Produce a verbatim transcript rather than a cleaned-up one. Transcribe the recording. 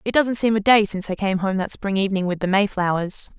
It doesn't seem a day since I came home that spring evening with the Mayflowers.